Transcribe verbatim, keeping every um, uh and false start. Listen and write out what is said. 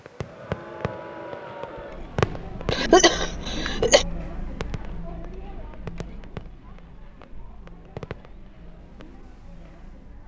(no speech)